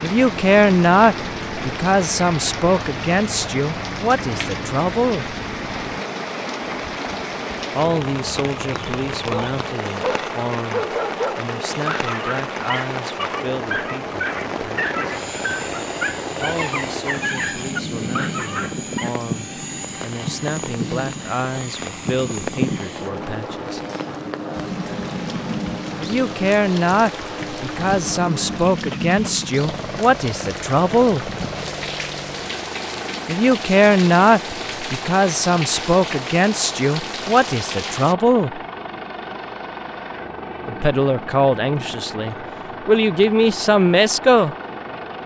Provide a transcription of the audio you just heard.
If you care not, because some spoke against you, what is the trouble? All these soldier police were mounted and armed, and their snapping black eyes were filled with people from behind. All these soldier police were mounted and armed, and their snapping black eyes were filled with hatred for Apaches. If you care not, because some spoke against you, what is the trouble? If you care not, because some spoke against you, what is the trouble? The peddler called anxiously, "Will you give me some mescal?"